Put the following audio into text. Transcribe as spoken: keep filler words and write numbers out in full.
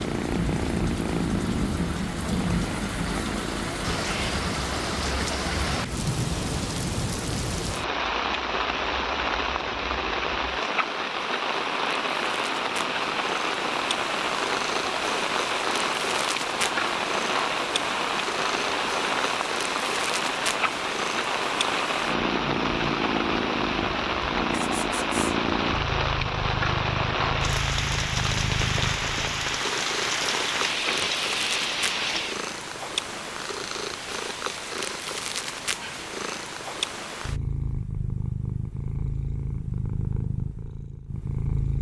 (no speech)